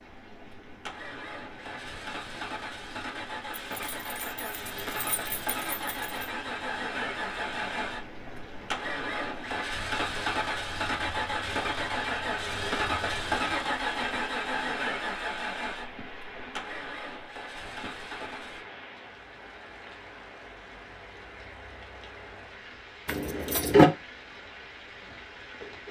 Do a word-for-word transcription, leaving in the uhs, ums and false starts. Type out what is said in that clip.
(no speech)